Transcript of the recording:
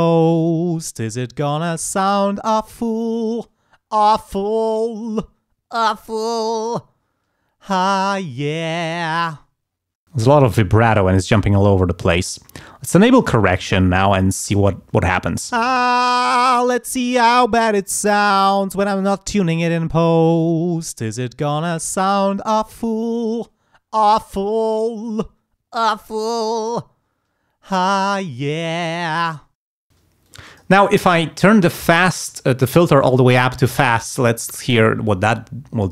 Ghost, is it gonna sound awful? Awful. Awful. Ah, yeah. There's a lot of vibrato and it's jumping all over the place. Let's enable correction now and see what happens. Let's see how bad it sounds when I'm not tuning it in post. Is it gonna sound awful? Awful. Awful. Ah, yeah. Now, if I turn the filter all the way up to fast, let's hear what that will